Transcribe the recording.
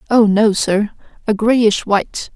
Oh no, sir, a greyish white.